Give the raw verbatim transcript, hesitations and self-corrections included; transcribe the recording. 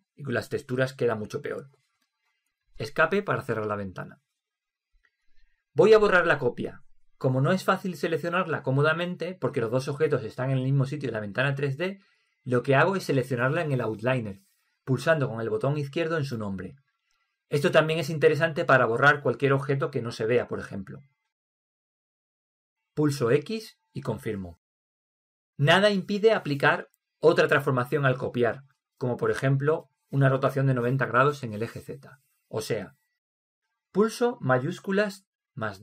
y con las texturas queda mucho peor. Escape para cerrar la ventana. Voy a borrar la copia. Como no es fácil seleccionarla cómodamente, porque los dos objetos están en el mismo sitio de la ventana tres D, lo que hago es seleccionarla en el Outliner, pulsando con el botón izquierdo en su nombre. Esto también es interesante para borrar cualquier objeto que no se vea, por ejemplo. Pulso X y confirmo. Nada impide aplicar otra transformación al copiar, como por ejemplo una rotación de noventa grados en el eje Z. O sea, pulso mayúsculas más